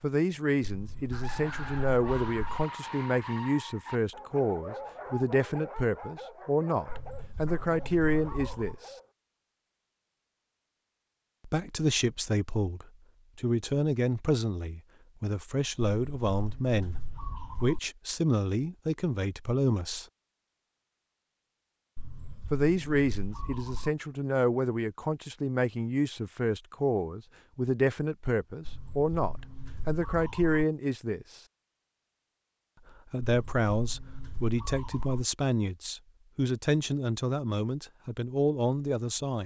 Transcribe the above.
For these reasons, it is essential to know whether we are consciously making use of first cause with a definite purpose or not, and the criterion is this. Back to the ships they pulled, to return again presently with a fresh load of armed men, which, similarly, they conveyed to Palomas. For these reasons, it is essential to know whether we are consciously making use of first cause with a definite purpose or not, and the criterion is this. At their prows were detected by the Spaniards, whose attention until that moment had been all on the other side.